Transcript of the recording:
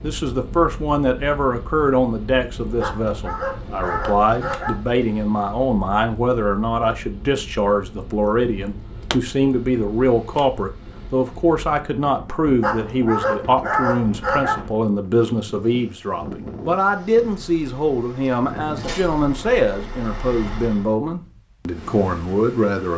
This is the first one that ever occurred on the decks of this vessel, I replied, debating in my own mind whether or not I should discharge the Floridian, who seemed to be the real culprit, though of course I could not prove that he was the octoroon's principal in the business of eavesdropping. "But I didn't seize hold of him, as the gentleman says," interposed Ben Bowman. Cornwood, rather